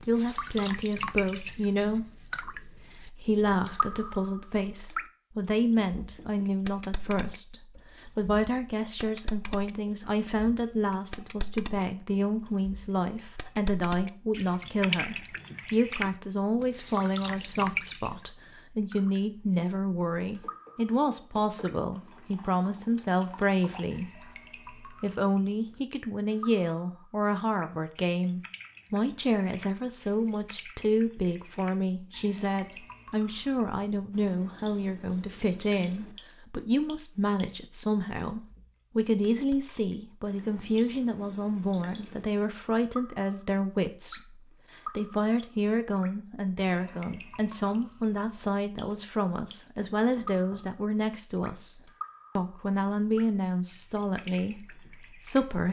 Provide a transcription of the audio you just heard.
You'll have plenty of both, you know." He laughed at the puzzled face. What they meant I knew not at first, but by their gestures and pointings I found at last it was to beg the young queen's life, and that I would not kill her. "You practice always falling on a soft spot, and you need never worry." It was possible, he promised himself bravely. If only he could win a Yale or a Harvard game. "My chair is ever so much too big for me," she said. "I'm sure I don't know how you're going to fit in, but you must manage it somehow." We could easily see by the confusion that was on board that they were frightened out of their wits. They fired here a gun and there a gun, and some on that side that was from us, as well as those that were next to us. When Allenby announced stolidly, "Supper